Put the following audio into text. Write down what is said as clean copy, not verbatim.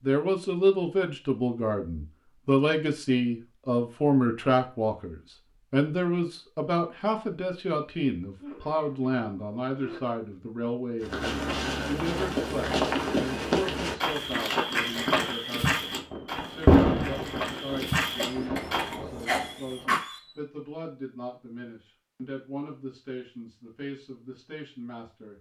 There was a little vegetable garden, the legacy of former track walkers, and there was about half a dessiatin of plowed land on either side of the railway. You never but the blood did not diminish, and at one of the stations the face of the station master